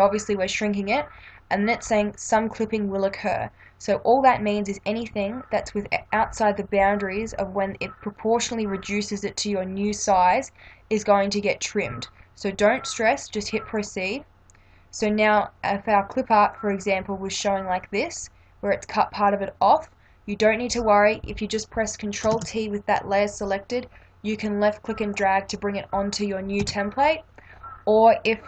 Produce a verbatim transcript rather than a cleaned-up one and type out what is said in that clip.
Obviously we're shrinking it, and then it's saying some clipping will occur. So all that means is anything that's with outside the boundaries of when it proportionally reduces it to your new size is going to get trimmed. So don't stress, just hit proceed. So now if our clip art, for example, was showing like this, where it's cut part of it off, you don't need to worry. If you just press control T with that layer selected, you can left click and drag to bring it onto your new template. Or if